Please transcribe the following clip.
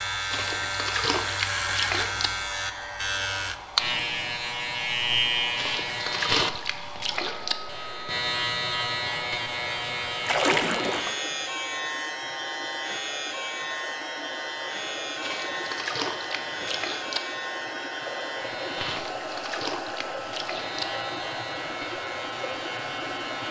(no speech)